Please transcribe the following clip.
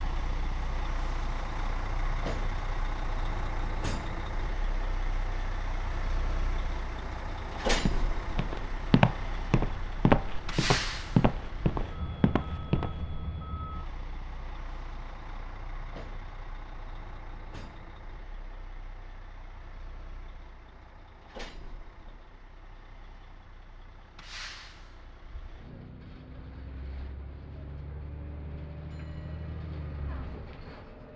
(no speech)